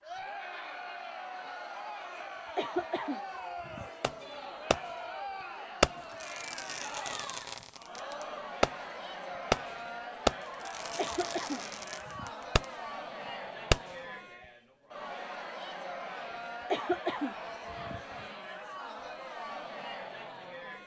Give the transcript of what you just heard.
(no speech)